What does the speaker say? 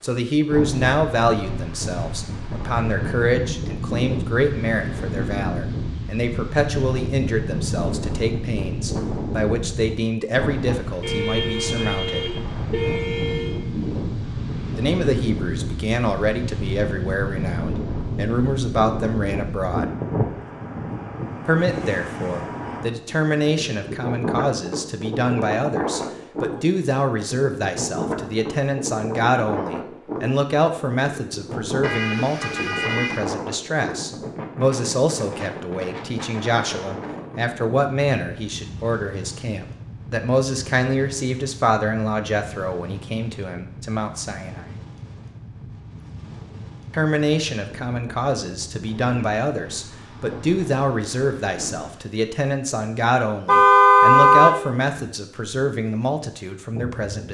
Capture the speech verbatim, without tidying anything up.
So the Hebrews now valued themselves upon their courage and claimed great merit for their valor, and they perpetually injured themselves to take pains, by which they deemed every difficulty might be surmounted. The name of the Hebrews began already to be everywhere renowned, and rumors about them ran abroad. Permit, therefore, the determination of common causes to be done by others, but do thou reserve thyself to the attendance on God only, and look out for methods of preserving the multitude from their present distress. Moses also kept awake, teaching Joshua after what manner he should order his camp. That Moses kindly received his father-in-law Jethro when he came to him to Mount Sinai. Termination of common causes to be done by others, but do thou reserve thyself to the attendance on God only, and look out for methods of preserving the multitude from their present